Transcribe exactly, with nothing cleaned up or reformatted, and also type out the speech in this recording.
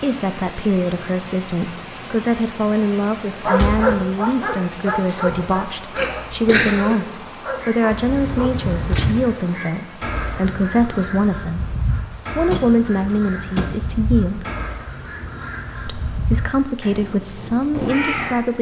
if at that period of her existence Cosette had fallen in love with a man in the least unscrupulous or debauched, she would have been lost, for there are generous natures which yield themselves, and Cosette was one of them. One of woman's magnanimities is to yield. Is complicated with some indescribably